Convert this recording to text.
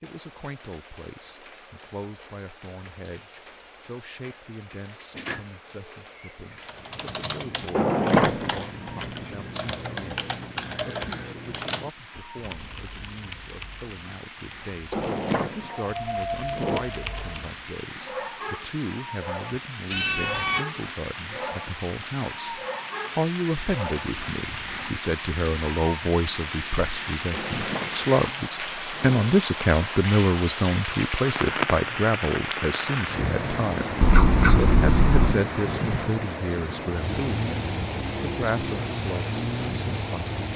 It was a quaint old place, enclosed by a thorn hedge, so shapely and dense from incessant clipping that the very boy could walk without sinking in, a feat which he often performed as a means of filling out his day's work. This garden was undivided in that days, the two having originally been a single garden of the whole house. "Are you offended with me?" he said to her in a low voice of repressed resentment. "Slugs." And on this account the miller was going to replace it by gravel as soon as he had time. But as he had said this with bated hairs for their food, the wrath of the slugs seemed lightened.